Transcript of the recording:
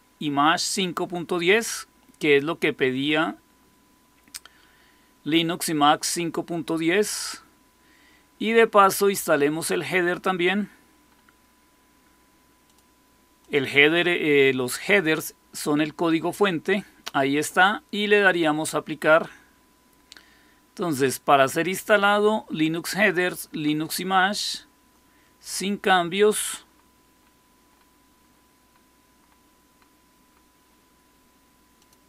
y más 5.10, que es lo que pedía Linux y Mac 5.10. Y de paso instalemos el header también. El header, los headers son el código fuente, ahí está, y le daríamos a aplicar. Entonces, para ser instalado Linux Headers, Linux Image, sin cambios.